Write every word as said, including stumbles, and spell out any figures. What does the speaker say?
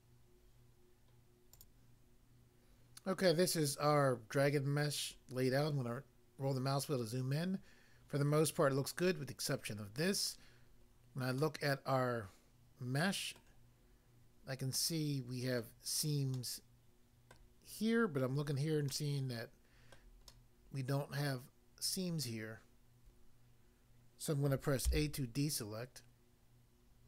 Okay, this is our dragon mesh laid out. I'm going to roll the mouse wheel to zoom in. For the most part, it looks good with the exception of this. When I look at our mesh, I can see we have seams here, but I'm looking here and seeing that we don't have seams here. So I'm going to press A to deselect.